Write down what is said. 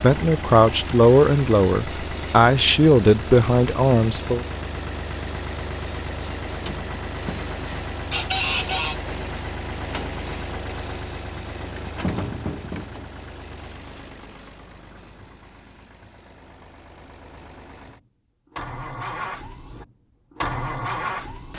Ventnor crouched lower and lower, eyes shielded behind arms full.